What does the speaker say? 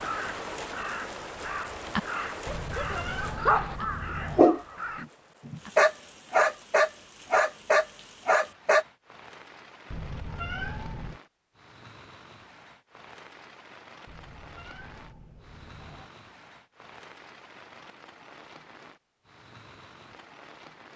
(no speech)